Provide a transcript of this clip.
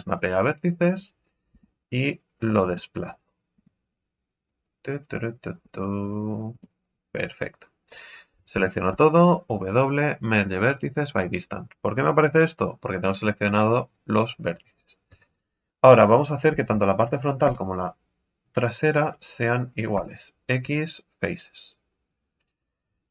Una pega vértices y lo desplazo. Perfecto. Selecciono todo, W, Merge Vértices by Distance. ¿Por qué me aparece esto? Porque tengo seleccionado los vértices. Ahora vamos a hacer que tanto la parte frontal como la trasera sean iguales. X Faces.